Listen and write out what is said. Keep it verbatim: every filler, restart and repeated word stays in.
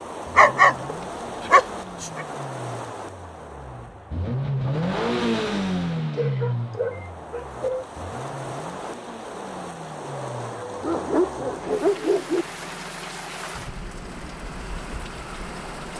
(no speech)